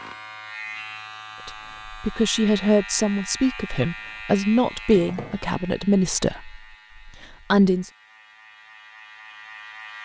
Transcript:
because she had heard someone speak of him as not being a cabinet minister. And in